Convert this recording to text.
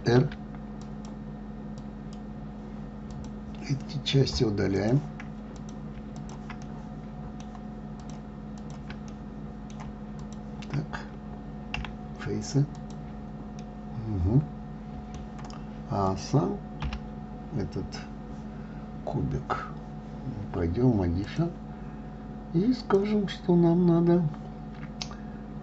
R. Эти части удаляем. Так. Фейсы. Угу. А сам этот кубик пойдем в Addition и скажем, что нам надо